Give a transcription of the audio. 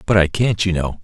But I can't, you know.